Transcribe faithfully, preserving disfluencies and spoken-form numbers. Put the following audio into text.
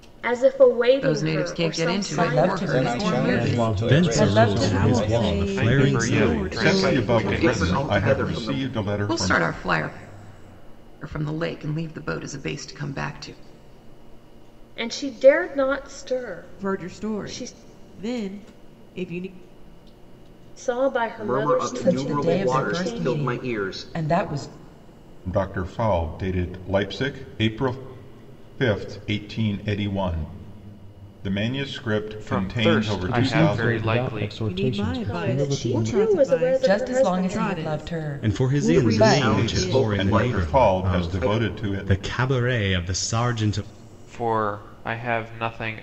As if awaiting those natives can't get into it. I'd love to play for you. Sent by the boat. I have received a letter. We'll start our flyer from the lake and leave the boat as a base to come back to. And she dared not stir. Heard your story. She then, if you need. Saw by her murmur of innumerable waters filled my ears. And that was Doctor Faul, dated Leipzig, April fifth, eighteen eighty-one. The manuscript From contains thirst, over two thousand very likely exhortations. She too was aware that just as long as he had loved her. And for his ends, which is and Doctor Faul has devoted to it the cabaret of the sergeant of. For I have nothing